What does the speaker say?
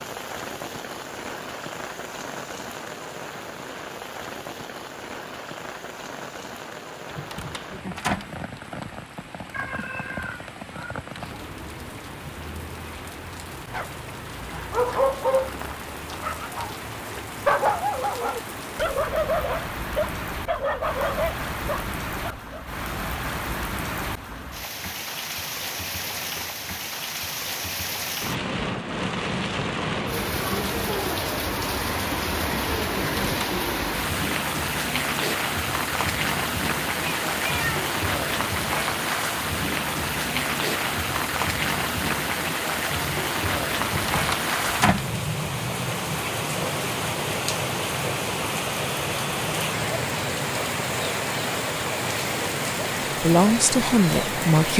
Belongs to Henrik Mark.